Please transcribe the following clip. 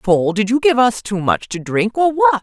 Paul, did you give us too much to drink or what?